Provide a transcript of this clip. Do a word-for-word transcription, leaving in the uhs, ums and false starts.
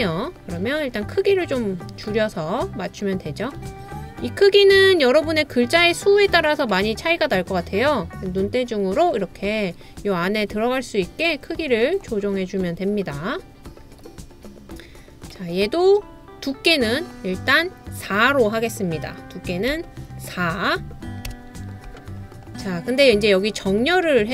그러면 일단 크기를 좀 줄여서 맞추면 되죠. 이 크기는 여러분의 글자의 수에 따라서 많이 차이가 날 것 같아요. 눈대중으로 이렇게 이 안에 들어갈 수 있게 크기를 조정해 주면 됩니다. 자, 얘도 두께는 일단 사로 하겠습니다. 두께는 사. 자, 근데 이제 여기 정렬을